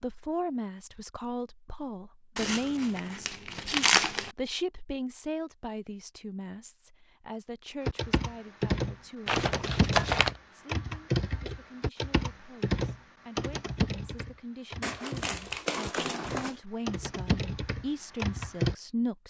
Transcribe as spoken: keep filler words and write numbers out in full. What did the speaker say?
The foremast was called Pol, the mainmast Pis. The ship being sailed by these two masts, as the church was guided by the two of them, sleeping is the condition of repose, and wakefulness is the condition of moving. Front wainscoting, eastern silks, nooks